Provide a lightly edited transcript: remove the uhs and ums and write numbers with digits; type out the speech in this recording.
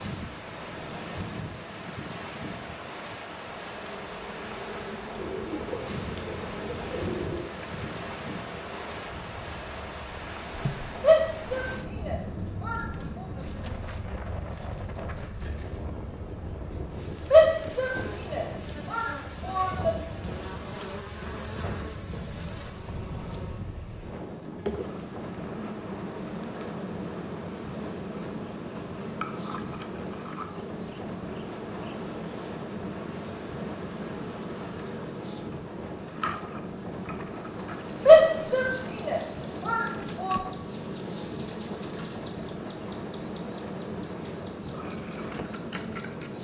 (no speech)